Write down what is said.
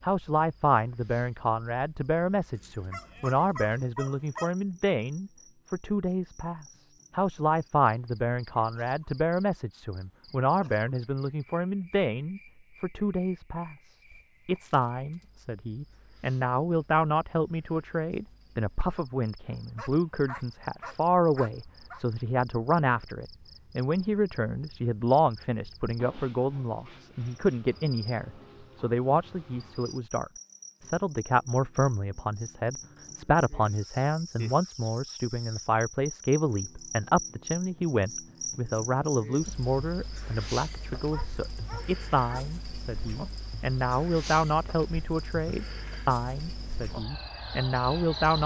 How shall I find the Baron Conrad to bear a message to him, when our Baron has been looking for him in vain for 2 days past? How shall I find the Baron Conrad to bear a message to him, when our Baron has been looking for him in vain for 2 days past?" "It's thine," said he, "and now wilt thou not help me to a trade?" Then a puff of wind came and blew Curdken's hat far away, so that he had to run after it, and when he returned she had long finished putting up her golden locks, and he couldn't get any hair. So they watched the geese till it was dark, settled the cap more firmly upon his head, spat upon his hands, and once more stooping in the fireplace gave a leap, and up the chimney he went, with a rattle of loose mortar and a black trickle of soot. "It's thine," said he, "and now wilt thou not help me to a trade?" "Thine," said he, "and now wilt thou not